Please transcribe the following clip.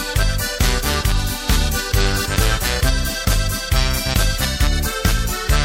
(no speech)